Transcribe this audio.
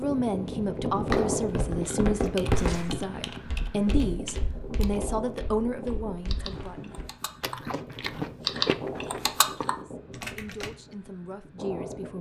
Several men came up to offer their services as soon as the boat was alongside, and these, when they saw that the owner of the wines had brought indulged in some rough jeers before